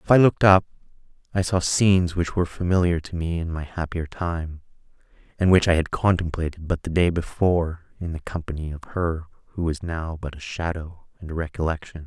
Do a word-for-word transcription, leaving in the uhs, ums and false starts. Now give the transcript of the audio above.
If I looked up, I saw scenes which were familiar to me in my happier time, and which I had contemplated but the day before in the company of her who was now but a shadow and a recollection.